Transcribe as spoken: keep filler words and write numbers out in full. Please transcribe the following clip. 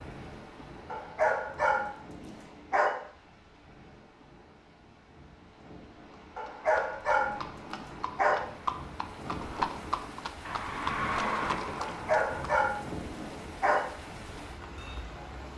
(no speech)